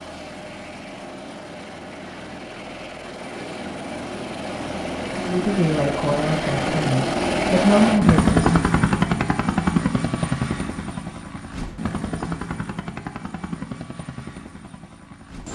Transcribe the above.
Video recorder continues, but no one hears this.